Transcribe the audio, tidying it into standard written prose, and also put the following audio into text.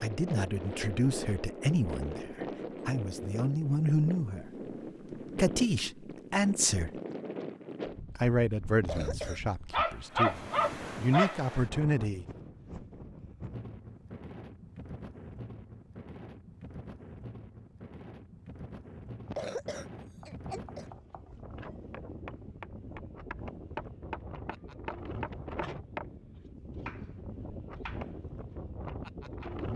I did not introduce her to anyone there. I was the only one who knew her. Katish, answer. I write advertisements for shopkeepers, too. Unique opportunity.